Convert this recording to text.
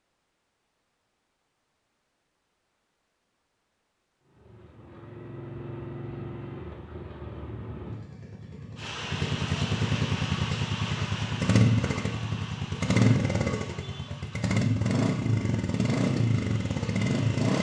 (no speech)